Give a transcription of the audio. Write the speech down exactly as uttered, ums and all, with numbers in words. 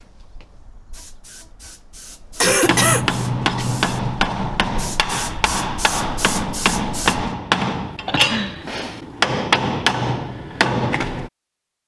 (no speech)